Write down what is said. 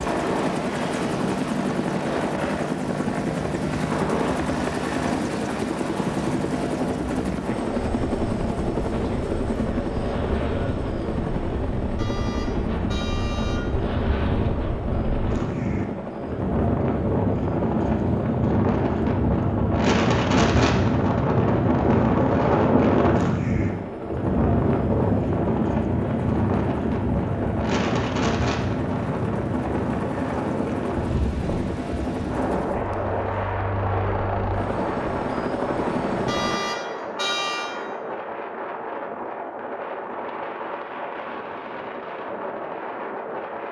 (no speech)